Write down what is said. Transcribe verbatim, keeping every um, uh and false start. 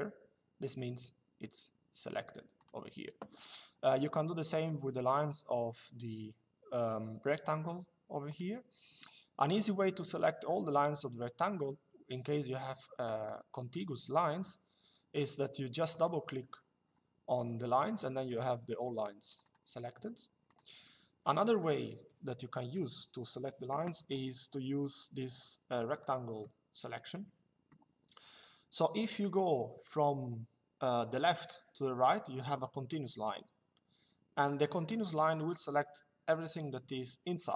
this means it's selected over here. Uh, you can do the same with the lines of the um, rectangle over here. An easy way to select all the lines of the rectangle, in case you have uh, contiguous lines, is that you just double click on the lines and then you have the all lines selected. Another way that you can use to select the lines is to use this uh, rectangle selection. So if you go from uh, the left to the right, you have a continuous line, and the continuous line will select everything that is inside